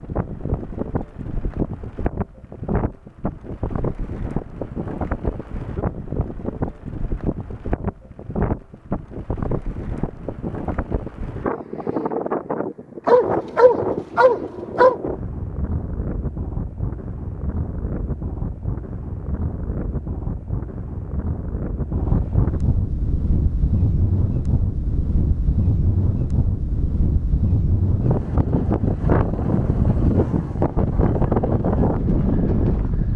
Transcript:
(no speech)